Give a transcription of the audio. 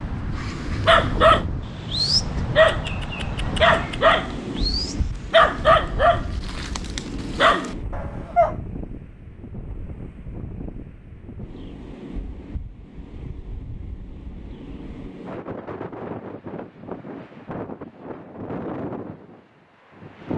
(no speech)